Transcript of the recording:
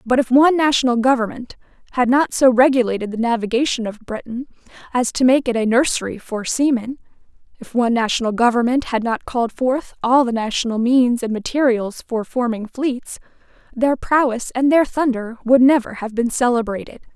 But if one national government had not so regulated the navigation of Britain as to make it a nursery for seamen, if one national government had not called forth all the national means and materials for forming fleets, their prowess and their thunder would never have been celebrated.